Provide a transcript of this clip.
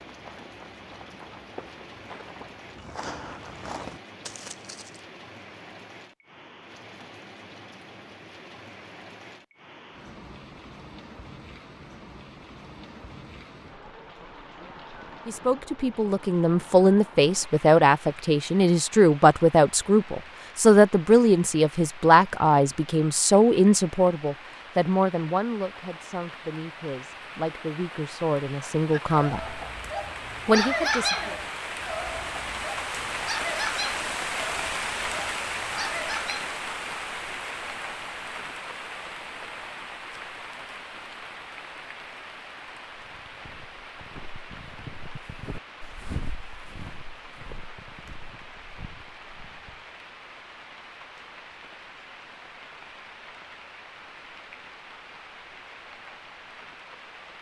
He spoke to people looking them full in the face without affectation, it is true, but without scruple, so that the brilliancy of his black eyes became so insupportable that more than one look had sunk beneath his, like the weaker sword in a single combat. When he had disappeared,